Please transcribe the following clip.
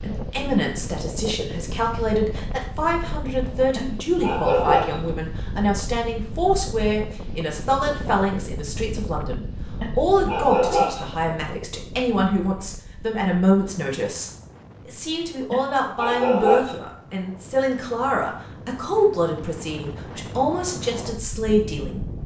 An eminent statistician has calculated that 530 duly qualified young women are now standing foursquare in a solid phalanx in the streets of London, all agog to teach the higher mathematics to anyone who wants them at a moment's notice. It seemed to be all about buying Bertha and selling Clara, a cold-blooded proceeding which almost suggested slave dealing.